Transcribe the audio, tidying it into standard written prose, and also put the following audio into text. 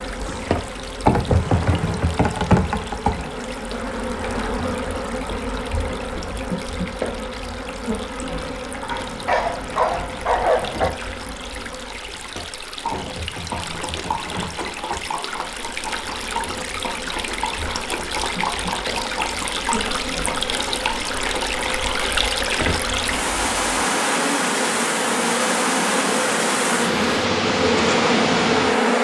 (no speech)